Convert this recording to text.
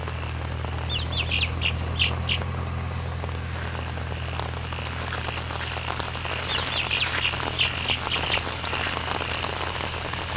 (no speech)